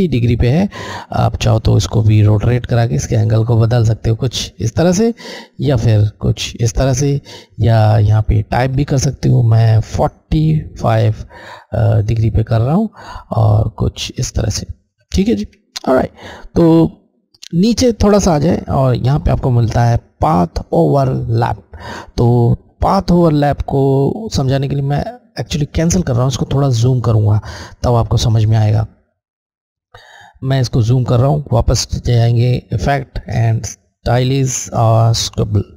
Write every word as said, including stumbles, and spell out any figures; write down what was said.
Degree पे है। आप चाहो तो इसको भी रोटेट करा के इसके एंगल को बदल सकते हो, कुछ इस तरह से या फिर कुछ इस तरह से, या यहाँ पे टाइप भी कर सकते हो। मैं पैंतालीस डिग्री पे कर रहा हूँ और कुछ इस तरह से, ठीक है जी। ऑलराइट, तो नीचे थोड़ा सा आ जाए और यहाँ पे आपको मिलता है पाथ ओवरलैप। तो पाथ ओवरलैप को समझाने के लिए मैं एक्चुअली कैंसिल कर रहा हूँ, इसको थोड़ा जूम करूँगा तब आपको समझ में आएगा। मैं इसको जूम कर रहा हूँ, वापस जाएंगे इफेक्ट एंड स्टाइलिश और स्क्रिबल।